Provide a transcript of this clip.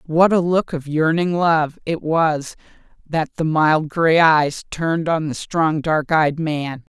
What a look of yearning love it was that the mild gray eyes turned on the strong dark-eyed man.